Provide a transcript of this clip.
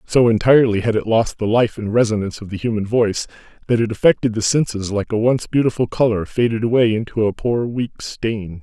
So entirely had it lost the life and resonance of the human voice that it affected the senses like a once beautiful color faded away into a poor, weak stain.